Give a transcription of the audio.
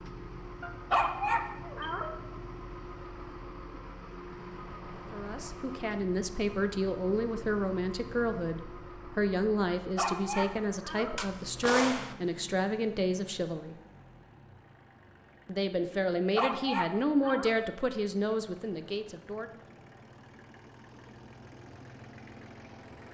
For us, who can in this paper deal only with her romantic girlhood, her young life is to be taken as a type of the stirring and extravagant days of chivalry. They'd been fairly mated, he had no more dared to put his nose within the gates of Dort.